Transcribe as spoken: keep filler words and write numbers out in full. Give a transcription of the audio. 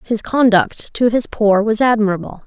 His conduct to his poor was admirable.